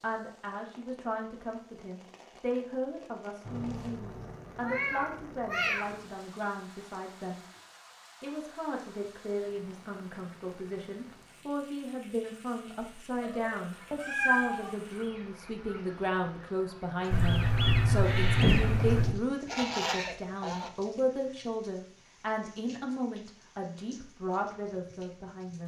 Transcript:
And as she was trying to comfort him, they heard a rustling of wings, and a flight of wrens alighted on the ground beside them. It was hard to think clearly in his uncomfortable position, for he had been hung upside down as the sound of the broom was sweeping the ground close behind him. So instantly they threw the handkerchief down over their shoulder, and in a moment a deep, broad river flowed behind them.